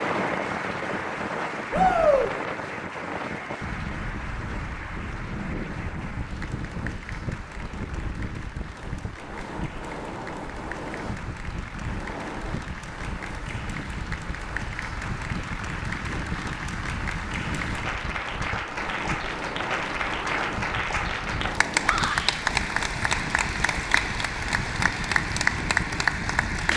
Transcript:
(no speech)